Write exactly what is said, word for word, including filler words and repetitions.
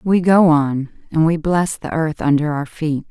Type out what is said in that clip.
We go on, and we bless the earth under our feet.